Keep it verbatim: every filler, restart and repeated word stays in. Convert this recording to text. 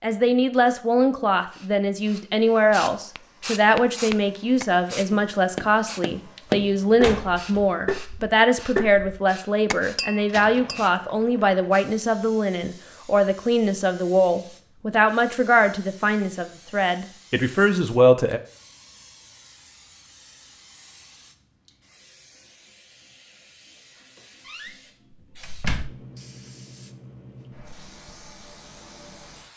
as they need less woolen cloth than is used anywhere else, for that which they make use of is much less costly. They use linen cloth more, but that is prepared with less labor, and they value cloth only by the whiteness of the linen, or the cleanness of the wool, without much regard to the fineness of the thread. It refers as well to